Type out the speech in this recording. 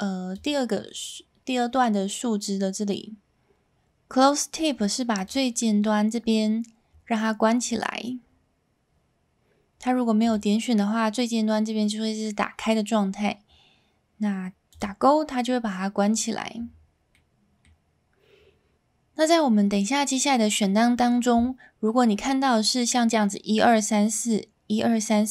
第二段的树枝的这里 ，close tip 是把最尖端这边让它关起来。它如果没有点选的话，最尖端这边就会是打开的状态。那打勾，它就会把它关起来。那在我们等一下接下来的选单当中，如果你看到的是像这样子1、2、3、4、1、2、3、